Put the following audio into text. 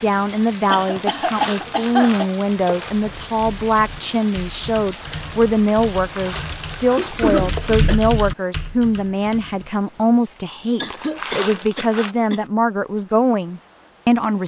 Down in the valley, the countless gleaming windows and the tall black chimneys showed where the mill workers still toiled, those mill workers whom the man had come almost to hate. It was because of them that Margaret was going. And on